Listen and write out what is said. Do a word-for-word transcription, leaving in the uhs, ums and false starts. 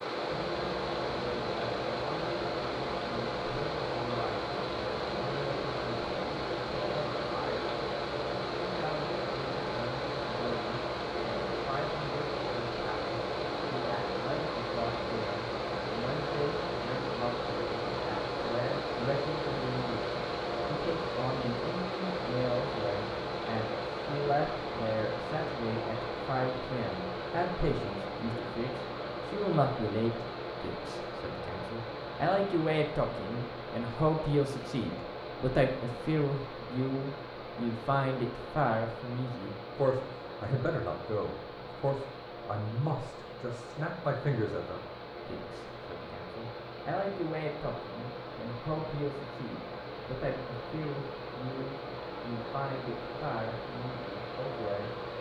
Their Saturday at five p m Have patience, Mister Fix. She will not be late, Fix, said the counsel. I like your way of talking, and hope you'll succeed, but I fear you will find it far from easy. Of course, I had better not go. Of course, I must just snap my fingers at them, Fix, said the counsel. I like your way of talking, and hope you'll succeed, but I fear you will find it far from easy. Okay.